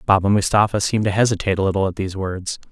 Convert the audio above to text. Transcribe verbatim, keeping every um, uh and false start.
Baba Mustapha seemed to hesitate a little at these words.